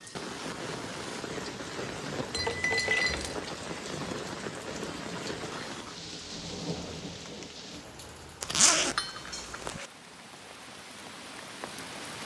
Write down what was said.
(no speech)